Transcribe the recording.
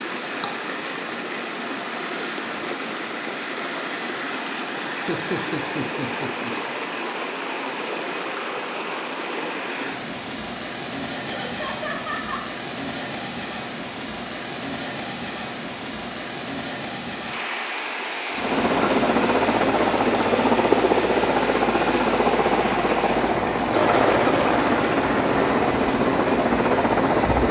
(no speech)